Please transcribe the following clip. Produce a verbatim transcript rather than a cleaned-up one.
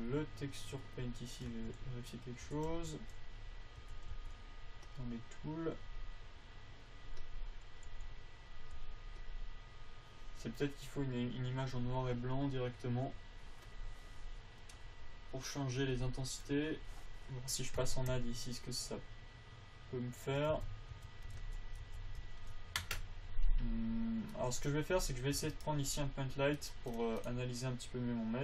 Le texture paint ici, vérifier quelque chose. Dans mes tools. C'est peut-être qu'il faut une, une image en noir et blanc directement pour changer les intensités. Voir si je passe en add ici, ce que ça peut me faire. Hum, alors ce que je vais faire, c'est que je vais essayer de prendre ici un point light pour euh, analyser un petit peu mieux mon mail.